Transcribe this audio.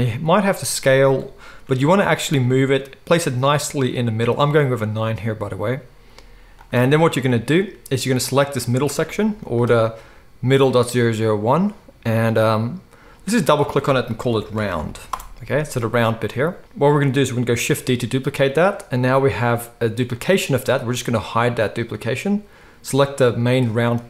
You might have to scale, but you want to actually move it, place it nicely in the middle. I'm going with a 9 here, by the way. And then what you're going to do is you're going to select this middle section, or the middle.001, and let's just double click on it and call it round. Okay, so the round bit here. What we're going to do is we're going to go Shift D to duplicate that, and now we have a duplication of that. We're just going to hide that duplication. Select the main round